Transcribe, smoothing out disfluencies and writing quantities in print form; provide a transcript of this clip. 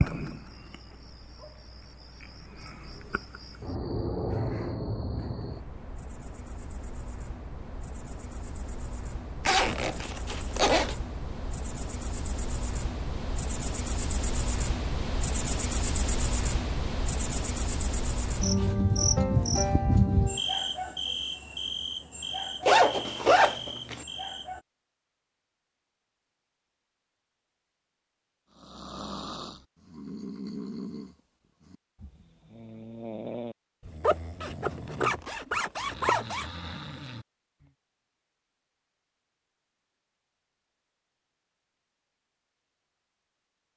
(no speech)